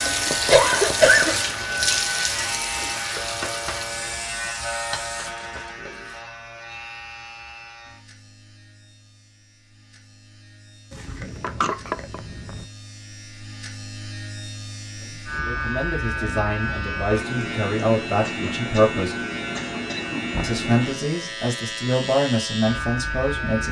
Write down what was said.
Recommended his design and advised him to carry out that which he purposed. His fantasies, as the steel bar in a cement fence post, makes